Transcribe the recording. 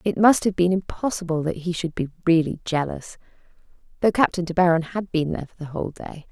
It must have been impossible that he should be really jealous, though Captain De Baron had been there for the whole day,